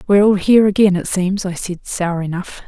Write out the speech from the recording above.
"We're all here again, it seems," I said, sour enough.